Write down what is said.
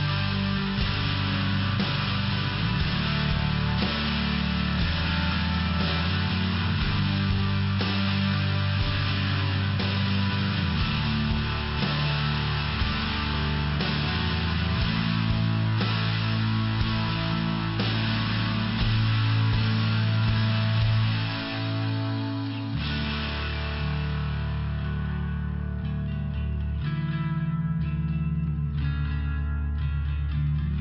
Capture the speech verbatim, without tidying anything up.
(no speech)